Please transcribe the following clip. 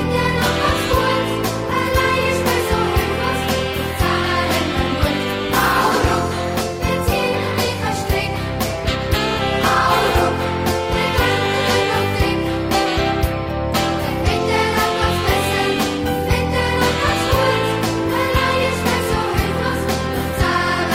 (no speech)